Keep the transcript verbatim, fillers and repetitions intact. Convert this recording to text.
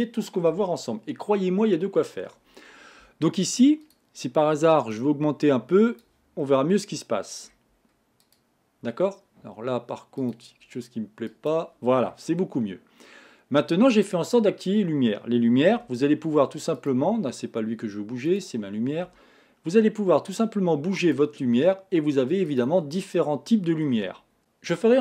tout ce qu'on va voir ensemble. Et croyez-moi, il y a de quoi faire. Donc ici, si par hasard je veux augmenter un peu, on verra mieux ce qui se passe. D'accord? Alors là, par contre, il y a quelque chose qui ne me plaît pas. Voilà, c'est beaucoup mieux. Maintenant, j'ai fait en sorte d'activer les lumières. Les lumières, vous allez pouvoir tout simplement, là, c'est pas lui que je veux bouger, c'est ma lumière. Vous allez pouvoir tout simplement bouger votre lumière et vous avez évidemment différents types de lumière. Je ferai